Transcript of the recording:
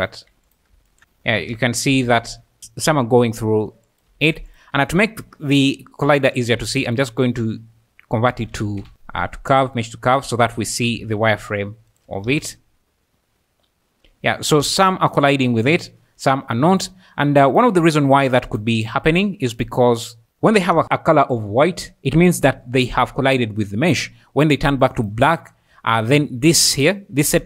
But yeah, you can see that some are going through it. And to make the collider easier to see, I'm just going to convert it to curve, mesh to curve, so that we see the wireframe of it. Yeah, so some are colliding with it, some are not. And one of the reasons why that could be happening is because when they have a color of white, it means that they have collided with the mesh. When they turn back to black, then this here, this set